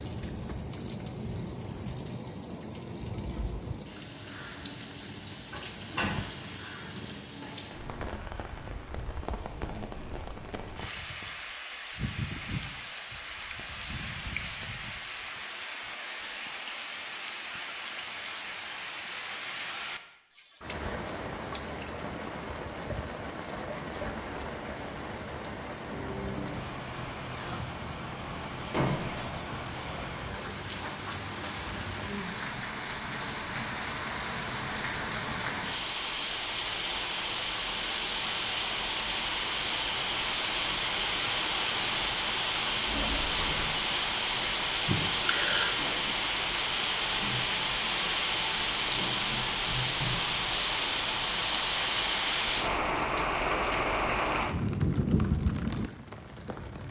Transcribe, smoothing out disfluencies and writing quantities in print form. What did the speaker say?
(no speech)